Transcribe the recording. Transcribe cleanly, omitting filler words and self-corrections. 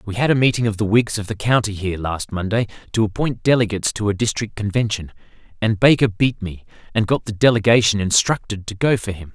We had a meeting of the Whigs of the county here last Monday to appoint delegates to a district convention, and Baker beat me and got the delegation instructed to go for him.